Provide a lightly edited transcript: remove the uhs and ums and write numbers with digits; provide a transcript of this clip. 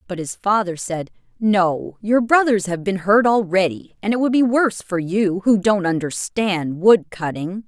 But his father said, "No, your brothers have been hurt already, and it would be worse for you who don't understand wood cutting."